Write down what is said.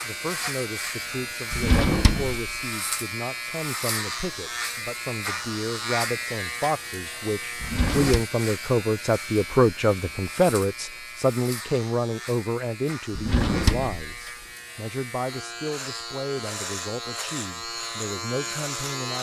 The first notice the troops of the 11th Corps received did not come from the pickets, but from the deer, rabbits, and foxes, which, fleeing from their coverts at the approach of the Confederates, suddenly came running over and into the Union lines. Measured by the skill displayed and the result achieved, there was no campaign in